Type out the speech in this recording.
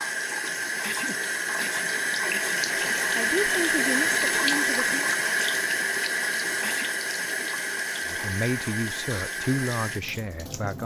I do think the units that come into the pit are made to usurp too large a share of our